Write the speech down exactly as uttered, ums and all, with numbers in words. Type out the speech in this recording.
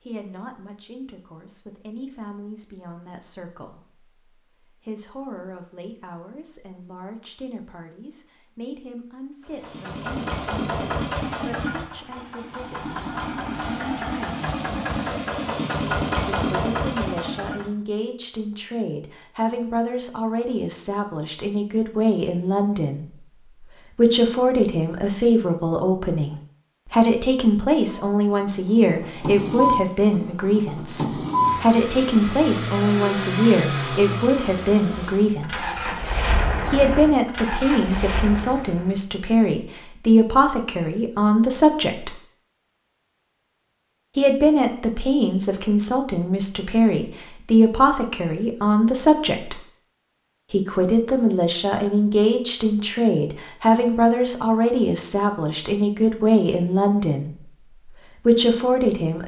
He had not much intercourse with any families beyond that circle. His horror of late hours and large dinner parties made him unfit for any company but such as would visit him on his own terms. He quitted the militia and engaged in trade, having brothers already established in a good way in London, which afforded him a favourable opening. Had it taken place only once a year, it would have been a grievance. Had it taken place only once a year, it would have been a grievance. He had been at the pains of consulting Mister Perry, the apothecary, on the subject. He had been at the pains of consulting Mister Perry, the apothecary, on the subject. He quitted the militia and engaged in trade, having brothers already established in a good way in London, which afforded him